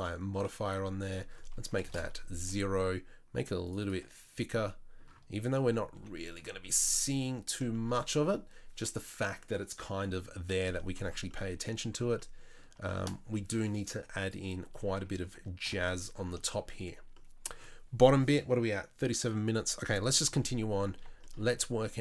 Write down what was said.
item modifier on there. Let's make that 0, make it a little bit thicker, even though we're not really going to be seeing too much of it. Just the fact that it's kind of there, that we can actually pay attention to it. We do need to add in quite a bit of jazz on the top here. Bottom bit, what are we at? 37 minutes. Okay, let's just continue on. Let's work